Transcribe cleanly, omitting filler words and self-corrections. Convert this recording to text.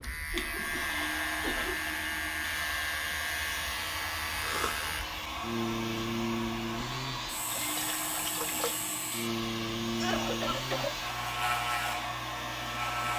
(no speech)